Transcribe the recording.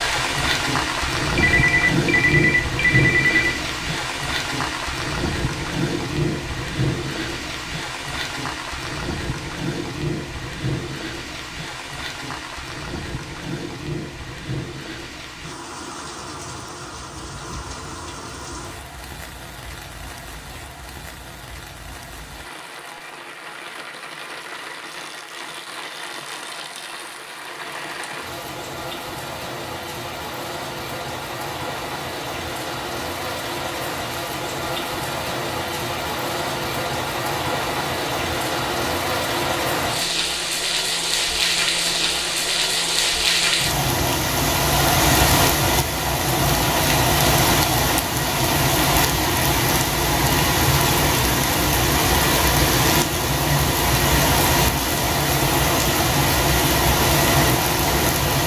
(no speech)